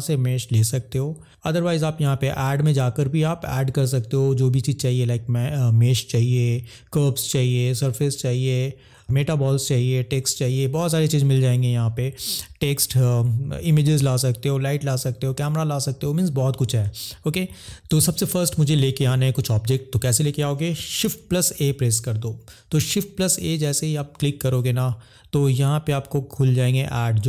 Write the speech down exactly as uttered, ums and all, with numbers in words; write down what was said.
से मैश ले सकते हो। अदरवाइज़ आप यहाँ पे ऐड में जाकर भी आप ऐड कर सकते हो जो भी चीज़ चाहिए, लाइक मैश चाहिए, कर्व्स चाहिए, सरफेस चाहिए, मेटाबॉल्स चाहिए, टेक्स्ट चाहिए, बहुत सारी चीज़ मिल जाएंगे यहाँ पे। टेक्स्ट, इमेजेस ला सकते हो, लाइट ला सकते हो, कैमरा ला सकते हो, मीन्स बहुत कुछ है। ओके, तो सबसे फर्स्ट मुझे लेके आना है कुछ ऑब्जेक्ट। तो कैसे लेके आओगे? शिफ्ट प्लस ए प्रेस कर दो। तो शिफ्ट प्लस ए जैसे ही आप क्लिक करोगे ना तो यहाँ पे आपको खुल जाएंगे ऐड।